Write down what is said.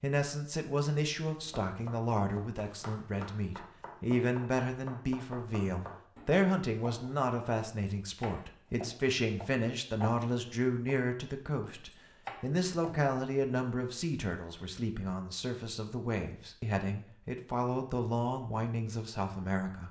In essence, it was an issue of stocking the larder with excellent red meat, even better than beef or veal. Their hunting was not a fascinating sport. Its fishing finished, the Nautilus drew nearer to the coast. In this locality, a number of sea turtles were sleeping on the surface of the waves. Heading, it followed the long windings of South America.